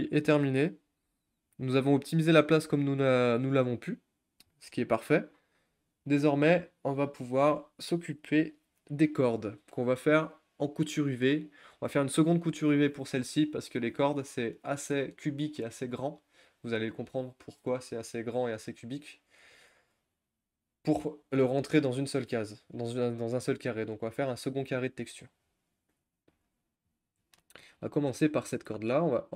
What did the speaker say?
est terminé. Nous avons optimisé la place comme nous l'avons pu, ce qui est parfait. Désormais, on va pouvoir s'occuper des cordes qu'on va faire en couture UV. On va faire une seconde couture UV pour celle-ci parce que les cordes, c'est assez cubique et assez grand. Vous allez comprendre pourquoi c'est assez grand et assez cubique. Pour le rentrer dans une seule case, dans un seul carré. Donc on va faire un second carré de texture. On va commencer par cette corde-là.